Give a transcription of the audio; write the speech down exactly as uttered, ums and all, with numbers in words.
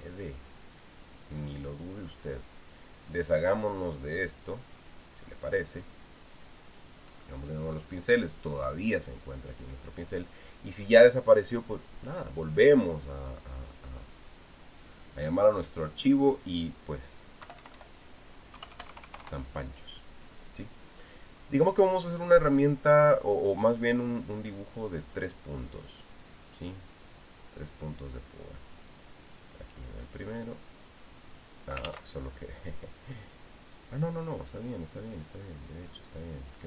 D. Ni lo dude usted. Deshagámonos de esto, si le parece. Vamos de nuevo a los pinceles, todavía se encuentra aquí nuestro pincel. Y si ya desapareció, pues nada, volvemos a, a, a, a llamar a nuestro archivo y pues están panchos, ¿sí? Digamos que vamos a hacer una herramienta o, o más bien un, un dibujo de tres puntos, ¿sí? Tres puntos de fuga. Aquí en el primero. Ah, solo que... ah, no, no, no, está bien, está bien, está bien. De hecho, está bien.